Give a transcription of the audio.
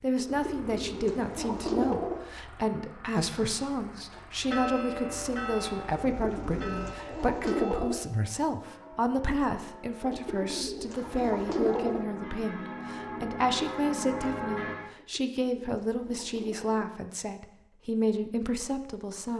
There was nothing that she did not seem to know. And as for songs, she not only could sing those from every part of Britain, but could compose them herself. On the path, in front of her, stood the fairy who had given her the pin, and as she glanced at Daphne, she gave a little mischievous laugh and said, "He made an imperceptible sign."